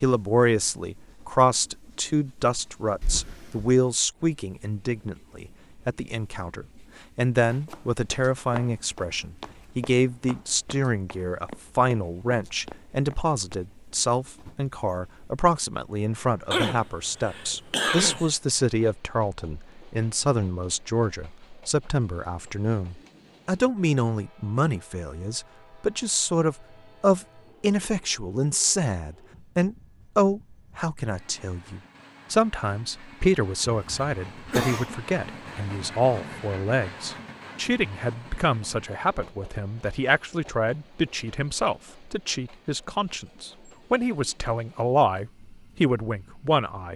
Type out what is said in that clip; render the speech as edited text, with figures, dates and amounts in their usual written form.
He laboriously crossed 2 dust ruts, the wheels squeaking indignantly at the encounter, and then, with a terrifying expression, he gave the steering gear a final wrench and deposited self and car approximately in front of the Happer steps. This was the city of Tarleton, in southernmost Georgia, September afternoon. I don't mean only money failures, but just sort of ineffectual and sad. And, oh, how can I tell you? Sometimes Peter was so excited that he would forget and use all 4 legs. Cheating had become such a habit with him that he actually tried to cheat himself, to cheat his conscience. When he was telling a lie, he would wink one eye